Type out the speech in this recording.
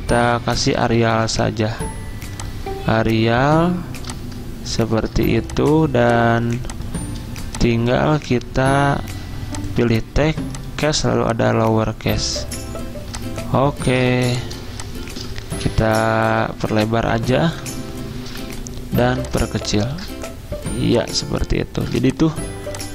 kita kasih Arial saja, Arial seperti itu, dan tinggal kita pilih text lalu ada lowercase. Oke, kita perlebar aja dan perkecil. Iya, seperti itu. Jadi tuh